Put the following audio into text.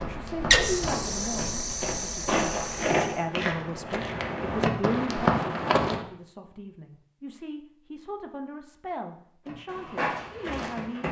She said, "What do you want me to know?" Mrs. Bennet added in a whisper. It was a brilliant passage that spoke to the soft evening. "You see, he's sort of under a spell. Enchanted. You know what I mean.